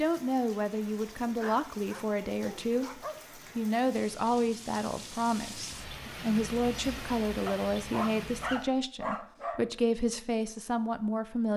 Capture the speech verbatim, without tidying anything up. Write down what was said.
don't know whether you would come to Lockleigh for a day or two. You know there's always that old promise." And his lordship colored a little as he made this suggestion, which gave his face a somewhat more familiar